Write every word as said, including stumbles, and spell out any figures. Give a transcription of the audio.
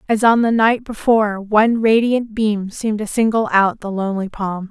As on the night before, one radiant beam seemed to single out the lonely palm.